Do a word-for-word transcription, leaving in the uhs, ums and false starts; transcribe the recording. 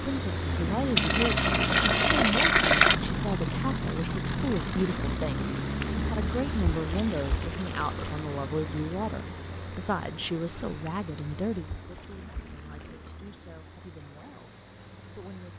princess was delighted to hear it, and still more so when she saw the castle, which was full of beautiful things. It had a great number of windows looking out upon the lovely blue water. Besides, she was so ragged and dirty that she was nothing likely to do so had he been well. But when the